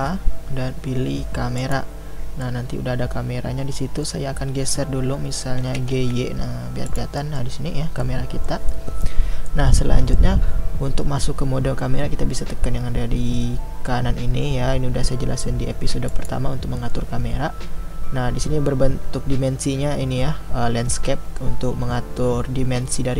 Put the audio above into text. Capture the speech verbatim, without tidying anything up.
dan pilih kamera. Nah, nanti udah ada kameranya di situ. Saya akan geser dulu misalnya G Y. Nah, biar kelihatan. Nah, di sini ya kamera kita. Nah, selanjutnya untuk masuk ke mode kamera kita bisa tekan yang ada di kanan ini ya. Ini udah saya jelasin di episode pertama untuk mengatur kamera. Nah, di sini berbentuk dimensinya ini ya, uh, landscape untuk mengatur dimensi dari